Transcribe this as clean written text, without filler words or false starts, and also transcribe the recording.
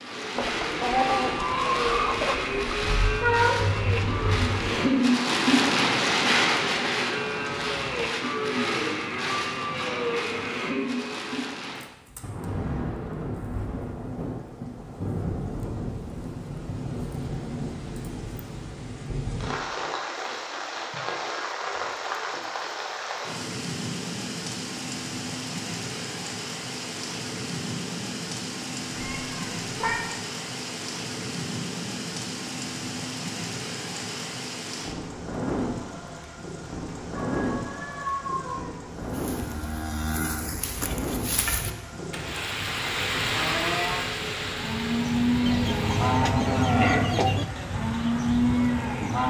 (no speech)